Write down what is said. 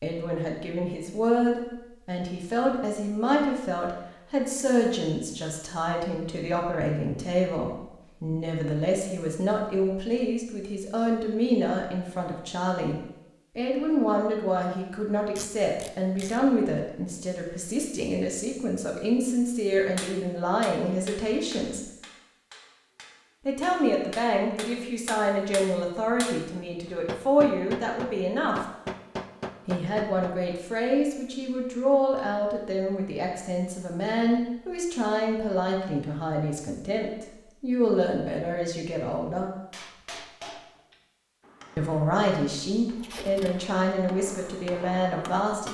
Edwin had given his word, and he felt as he might have felt had surgeons just tied him to the operating table. Nevertheless, he was not ill-pleased with his own demeanour in front of Charlie. Edwin wondered why he could not accept and be done with it, instead of persisting in a sequence of insincere and even lying hesitations. They tell me at the bank that if you sign a general authority to me to do it for you, that will be enough. He had one great phrase which he would drawl out at them with the accents of a man who is trying politely to hide his contempt. You will learn better as you get older. You're all right, is she? Edwin tried in a whisper to be a man of vast